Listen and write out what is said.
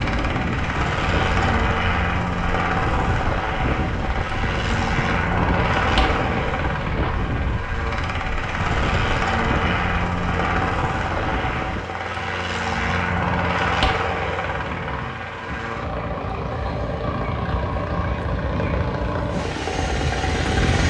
(no speech)